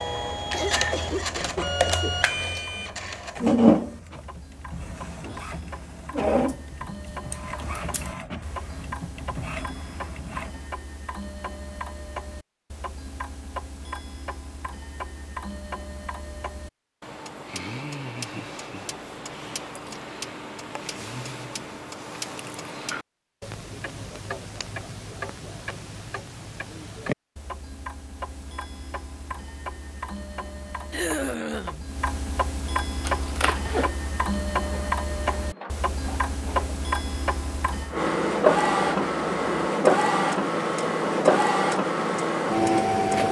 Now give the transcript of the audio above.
(no speech)